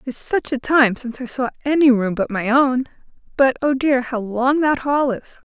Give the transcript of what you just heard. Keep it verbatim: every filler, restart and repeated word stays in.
It's such a time since I saw any room but my own. But oh dear, how long that hall is.